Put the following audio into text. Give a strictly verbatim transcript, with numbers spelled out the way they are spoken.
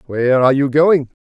Where are you going?